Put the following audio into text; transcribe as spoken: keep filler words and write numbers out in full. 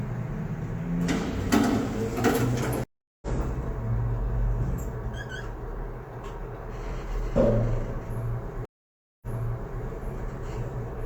(no speech)